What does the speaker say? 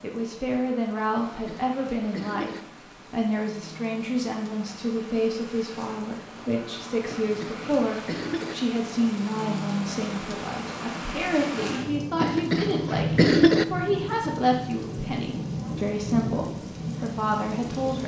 It was fairer than Ralph had ever been in life, and there was a strange resemblance to the face of his father, which 6 years before she had seen lying on the same pillow. "Apparently he thought you didn't like him, for he hasn't left you a penny." Very simple, her father had told her.